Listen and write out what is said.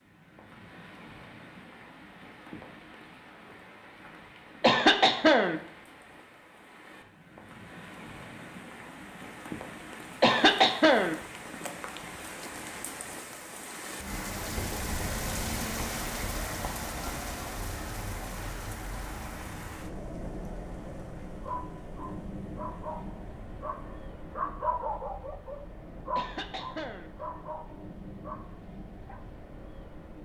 (no speech)